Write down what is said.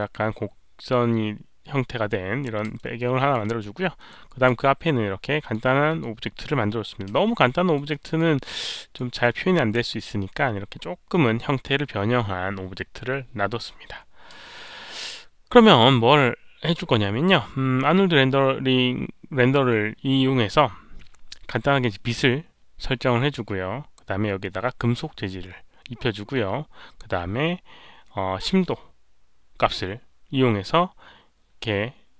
약간 곡선이 형태가 된 이런 배경을 하나 만들어 주고요. 그 다음 그 앞에는 이렇게 간단한 오브젝트를 만들어 줬습니다. 너무 간단한 오브젝트는 좀 잘 표현이 안 될 수 있으니까 이렇게 조금은 형태를 변형한 오브젝트를 놔뒀습니다. 그러면 뭘 해줄 거냐면요, 아놀드 렌더를 이용해서 간단하게 빛을 설정을 해주고요. 그 다음에 여기다가 금속 재질을 입혀주고요. 그 다음에 심도 값을 이용해서 이렇게